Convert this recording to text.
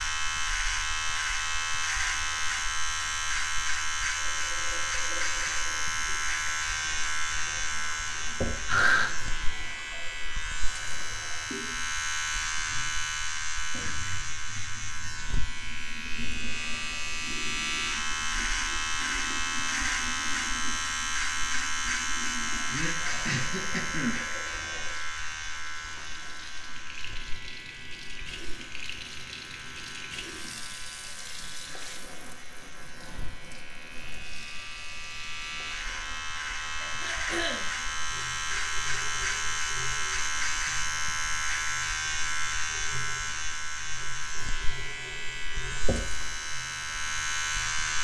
(no speech)